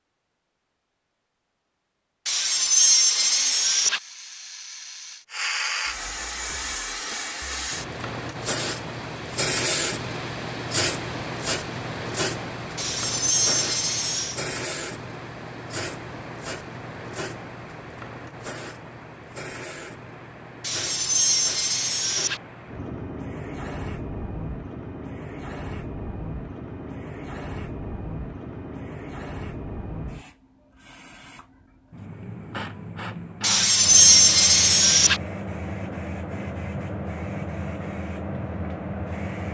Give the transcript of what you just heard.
(no speech)